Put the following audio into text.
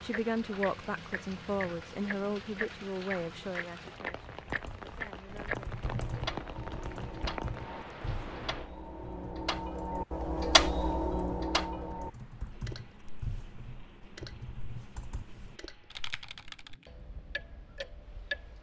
She began to walk backwards and forwards in her old habitual way of showing agitation.